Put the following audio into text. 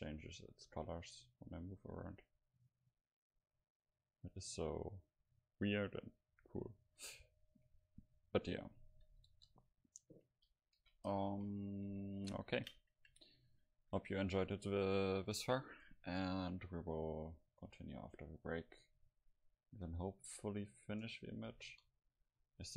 changes its colors when I move around. It is so weird and cool. But yeah. Okay. Hope you enjoyed it this far, and we will continue after the break. Then hopefully finish the image.